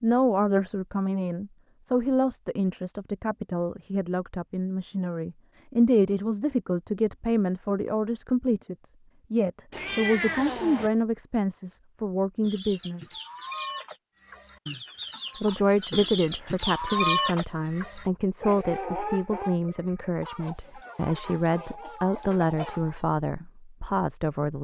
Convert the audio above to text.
No orders were coming in, so he lost the interest of the capital he had locked up in machinery. Indeed, it was difficult to get payment for the orders completed. Yet there was the constant drain of expenses for working the business. Little George visited her captivity sometimes and consoled it with feeble gleams of encouragement as she read out the letter to her father, paused over the